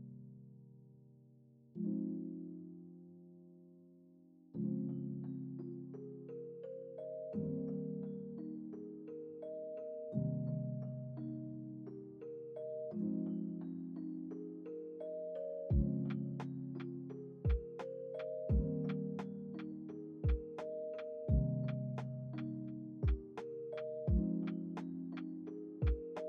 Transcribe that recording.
(no speech)